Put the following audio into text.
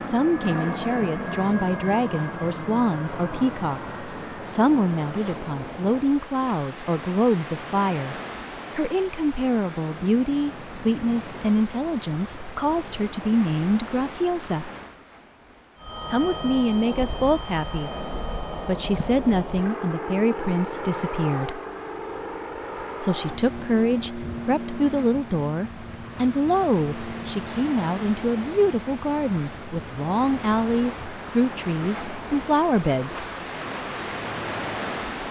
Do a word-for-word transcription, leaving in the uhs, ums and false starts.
Some came in chariots drawn by dragons or swans or peacocks. Some were mounted upon floating clouds or globes of fire. Her incomparable beauty, sweetness, and intelligence caused her to be named Graciosa. "Come with me and make us both happy." But she said nothing, and the fairy prince disappeared. So she took courage, crept through the little door, and lo! She came out into a beautiful garden with long alleys, fruit trees, and flower beds.